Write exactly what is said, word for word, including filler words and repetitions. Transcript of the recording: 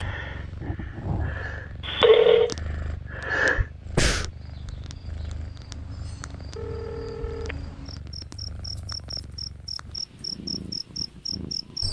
(no speech)